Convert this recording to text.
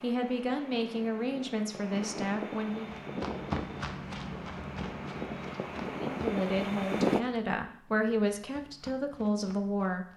He had begun making arrangements for this step when he invalided home to Canada, where he was kept till the close of the war.